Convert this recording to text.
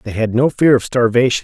They had no fear of starvation.